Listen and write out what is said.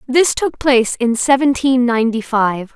This took place in 1795.